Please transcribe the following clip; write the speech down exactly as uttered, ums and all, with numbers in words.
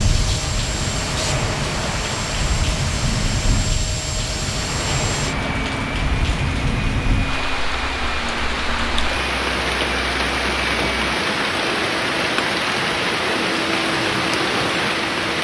(no speech)